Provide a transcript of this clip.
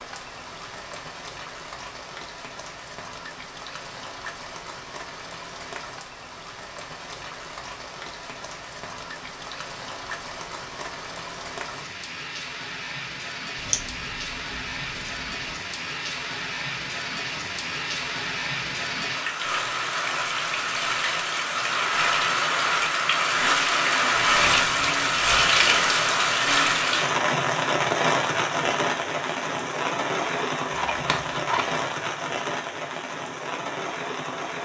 (no speech)